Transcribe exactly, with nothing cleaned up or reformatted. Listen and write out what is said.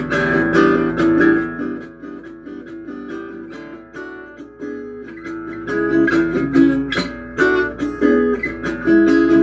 (no speech)